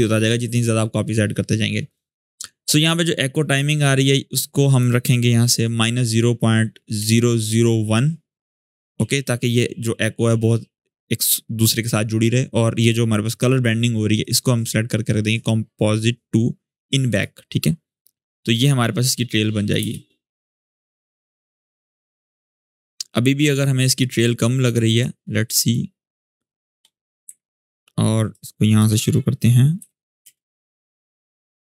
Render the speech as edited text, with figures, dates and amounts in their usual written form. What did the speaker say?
होता जाएगा जितनी ज़्यादा आप कॉपीज ऐड करते जाएंगे। सो यहाँ पे जो एको टाइमिंग आ रही है उसको हम रखेंगे यहाँ से -0.001, ओके, ताकि ये जो एको है बहुत एक दूसरे के साथ जुड़ी रहे। और ये जो हमारे पास कलर ब्लेंडिंग हो रही है इसको हम सेलेक्ट करके रख देंगे कंपोजिट टू इन बैक, ठीक है। तो ये हमारे पास इसकी ट्रेल बन जाएगी। अभी भी अगर हमें इसकी ट्रेल कम लग रही है, लेट्स सी, और इसको यहाँ से शुरू करते हैं।